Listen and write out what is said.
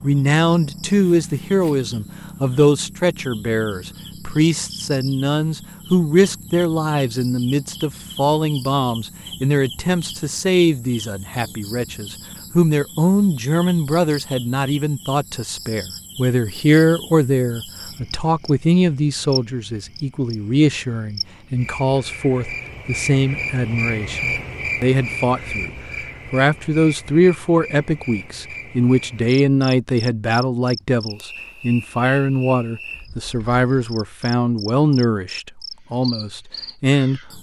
Renowned, too, is the heroism of those stretcher-bearers, priests and nuns who risked their lives in the midst of falling bombs in their attempts to save these unhappy wretches, whom their own German brothers had not even thought to spare. Whether here or there, a talk with any of these soldiers is equally reassuring and calls forth the same admiration they had fought through. For after those 3 or 4 epic weeks, in which day and night they had battled like devils, in fire and water, the survivors were found well nourished, almost, and,